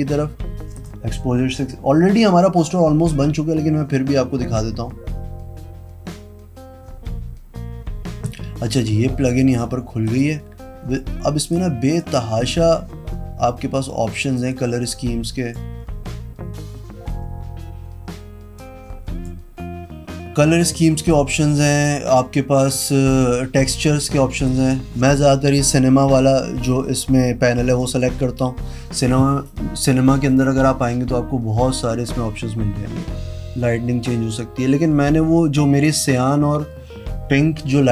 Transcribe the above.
की तरफ exposure 6 already हमारा पोस्टर ऑलमोस्ट बन चुका है, लेकिन मैं फिर भी आपको दिखा देता हूँ। अच्छा जी, ये प्लगइन यहाँ पर खुल गई है। अब इसमें ना बेतहाशा आपके पास ऑप्शंस हैं कलर स्कीम्स के। कलर स्कीम्स के ऑप्शंस हैं आपके पास, टेक्सचर्स के ऑप्शंस हैं। मैं ज़्यादातर ये सिनेमा वाला जो इसमें पैनल है वो सेलेक्ट करता हूँ। सिनेमा के अंदर अगर आप आएंगे तो आपको बहुत सारे इसमें ऑप्शंस मिल जाएंगे, लाइटनिंग चेंज हो सकती है, लेकिन मैंने वो जो मेरी सियान और पिंक जो